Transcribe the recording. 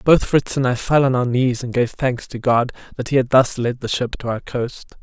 Both Fritz and I fell on our knees and gave thanks to God that he had thus led the ship to our coast.